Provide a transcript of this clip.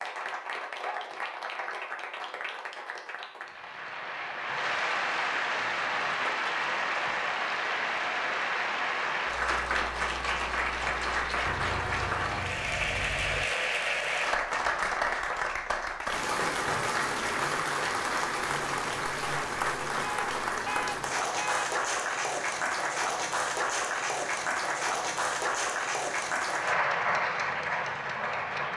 (no speech)